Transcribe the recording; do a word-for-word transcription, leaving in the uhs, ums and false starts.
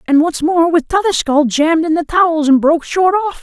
And what's more, with t'other skull jammed in the towels and broke short off.